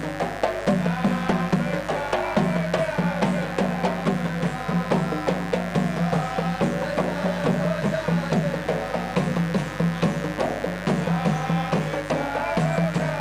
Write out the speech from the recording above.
(no speech)